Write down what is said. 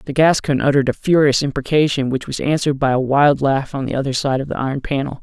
The Gascon uttered a furious imprecation, which was answered by a wild laugh on the other side of the iron panel.